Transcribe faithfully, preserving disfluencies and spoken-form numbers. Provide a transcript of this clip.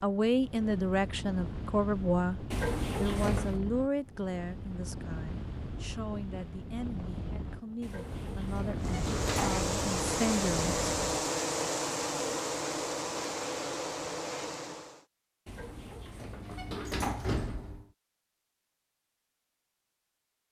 Away in the direction of Courbevoie, there was a lurid glare in the sky, showing that the enemy had committed another act of incendiarism.